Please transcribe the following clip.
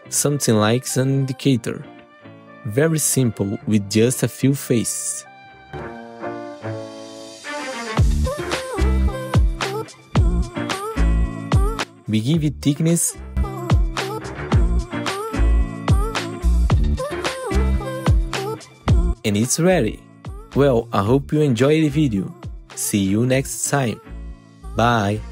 something like an indicator. Very simple with just a few faces. Begin with thickness. And it's ready. Well, I hope you enjoyed the video. See you next time. Bye!